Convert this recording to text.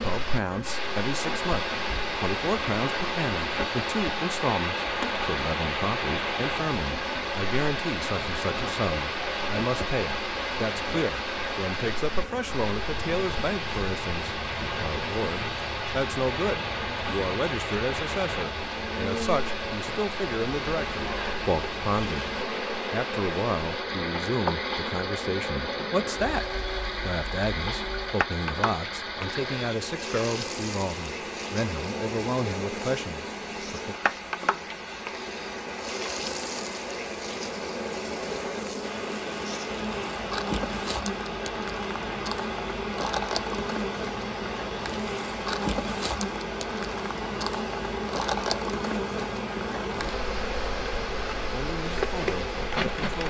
12 crowns every 6 months, 24 crowns per annum with 2 installments, should love promptly and firmly. I guarantee such and such a sum. I must pay it. That's clear. One takes up a fresh loan at the Taylor's Bank, for instance. My lord, that's no good. You are registered as assessor, and as such you still figure in the directory. Falk pondered. After a while he resumed the conversation. What's that? Laughed Agnes, opening the box and taking out a 6-barreled revolver. Rehnhjelm overwhelmed him with questions, but the